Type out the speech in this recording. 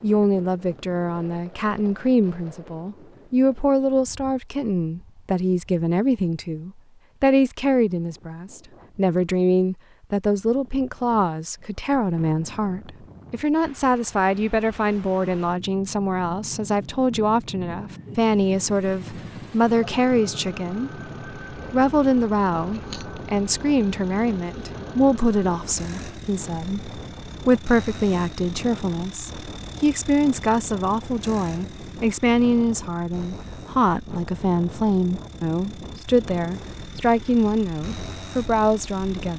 You only love Victor on the cat and cream principle. You a poor little starved kitten that he's given everything to, that he's carried in his breast, never dreaming that those little pink claws could tear out a man's heart. If you're not satisfied, you better find board and lodging somewhere else, as I've told you often enough. Fanny, a sort of Mother Carey's chicken, reveled in the row and screamed her merriment. "We'll put it off, sir," he said, with perfectly acted cheerfulness. He experienced gusts of awful joy, expanding in his heart and hot like a fan flame. No, stood there, striking one note, her brows drawn together.